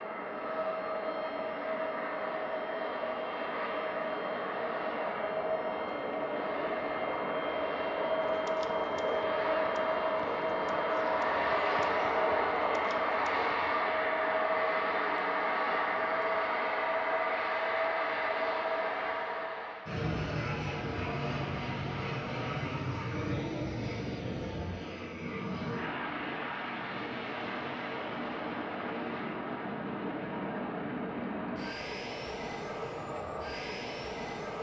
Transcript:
(no speech)